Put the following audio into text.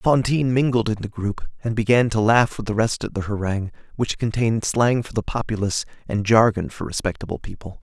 Fantine mingled in the group and began to laugh with the rest of the harangue, which contained slang for the populace and jargon for respectable people.